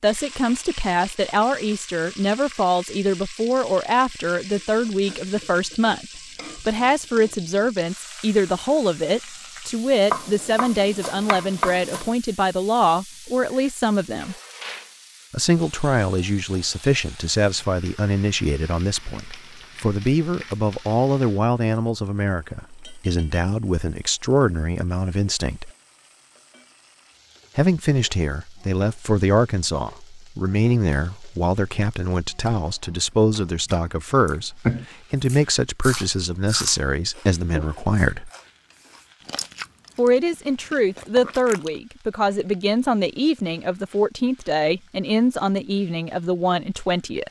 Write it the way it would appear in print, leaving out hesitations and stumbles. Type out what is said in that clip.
Thus it comes to pass that our Easter never falls either before or after the 3rd week of the 1st month, but has for its observance either the whole of it, to wit, the 7 days of unleavened bread appointed by the law, or at least some of them. A single trial is usually sufficient to satisfy the uninitiated on this point, for the beaver, above all other wild animals of America, is endowed with an extraordinary amount of instinct. Having finished here, they left for the Arkansas, remaining there while their captain went to Taos to dispose of their stock of furs and to make such purchases of necessaries as the men required. For it is in truth the 3rd week, because it begins on the evening of the 14th day and ends on the evening of the 21st.